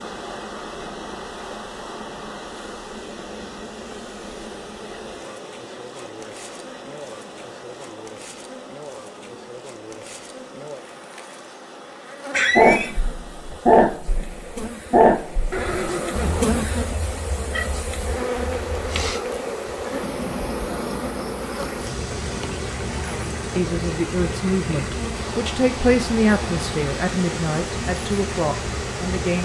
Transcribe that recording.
Phases of the Earth's movement, which take place in the atmosphere at midnight, at 2 o'clock, and again